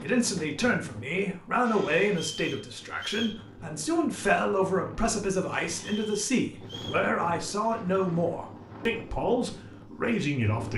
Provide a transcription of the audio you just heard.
It instantly turned from me, ran away in a state of distraction, and soon fell over a precipice of ice into the sea, where I saw it no more. Big Paul's raging it off to